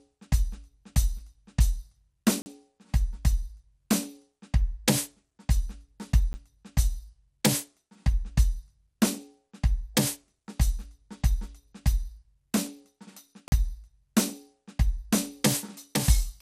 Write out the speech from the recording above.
(no speech)